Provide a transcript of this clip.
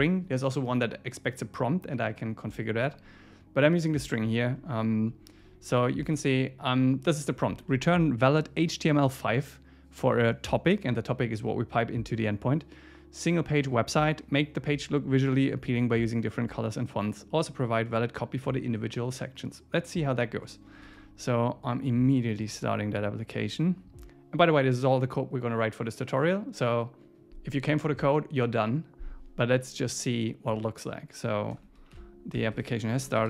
string. There's also one that expects a prompt, and I can configure that. But I'm using the string here. So you can see this is the prompt. Return valid HTML5 for a topic, and the topic is what we pipe into the endpoint. Single page website, make the page look visually appealing by using different colors and fonts. Also provide valid copy for the individual sections. Let's see how that goes. So I'm immediately starting that application. And by the way, this is all the code we're going to write for this tutorial. So if you came for the code, you're done. But let's just see what it looks like. So the application has started.